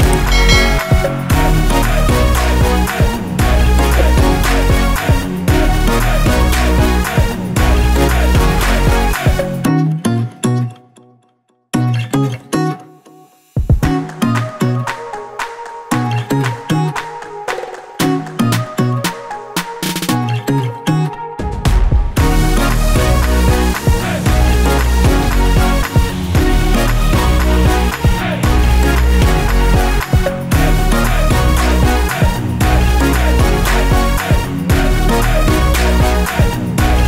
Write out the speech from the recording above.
(no speech)